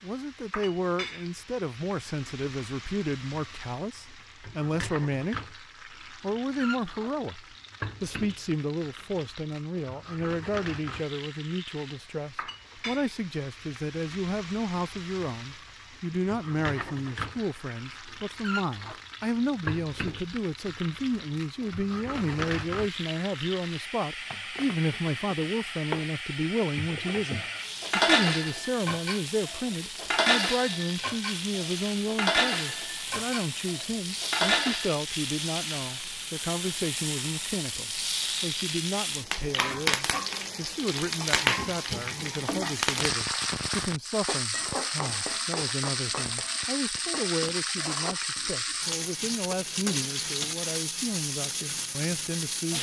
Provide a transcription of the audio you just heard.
Was it that they were, instead of more sensitive as reputed, more callous and less romantic? Or were they more heroic? The speech seemed a little forced and unreal, and they regarded each other with a mutual distrust. What I suggest is that as you have no house of your own, you do not marry from your school friends, but from mine. I have nobody else who could do it so conveniently as you, being the only married relation I have here on the spot, even if my father were friendly enough to be willing, which he isn't. According to the ceremony as there printed, my bridegroom chooses me of his own will and pleasure, but I don't choose him. As she felt he did not know, their conversation was mechanical, though she did not look pale or ill. If she had written that in satire, we could hardly forgive her. With him suffering, that was another thing. I was quite aware that she did not suspect, for within the last meeting or two, what I was feeling about you. Glanced into Sue's